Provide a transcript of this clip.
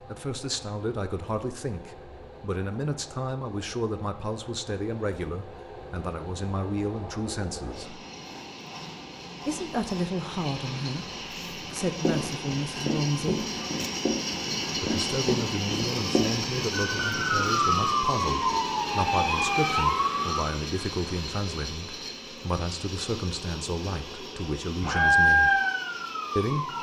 At first astounded, I could hardly think, but in a minute's time I was sure that my pulse was steady and regular, and that I was in my real and true senses. "Isn't that a little hard on her?" said merciful Mrs. Romsey. The custodian of the museum informed me that local antiquaries were much puzzled, not by the inscription, or by any difficulty in translating it, but as to the circumstance or light to which allusion is made. Fitting